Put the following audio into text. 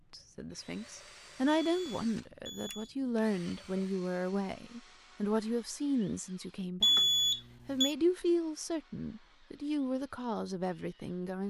said the Sphinx, and I don't wonder that what you learned when you were away, and what you have seen since you came back, have made you feel certain that you were the cause of everything going